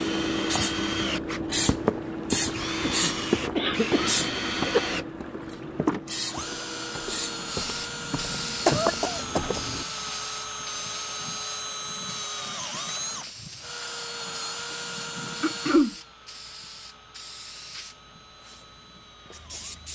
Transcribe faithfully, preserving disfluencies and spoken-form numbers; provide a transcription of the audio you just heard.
(no speech)